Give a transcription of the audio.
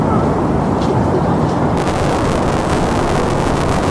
(no speech)